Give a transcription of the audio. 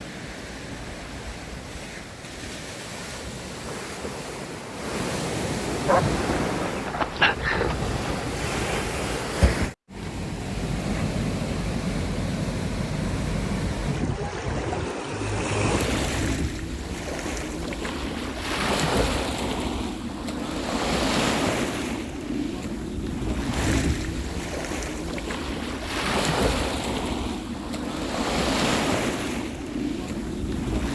(no speech)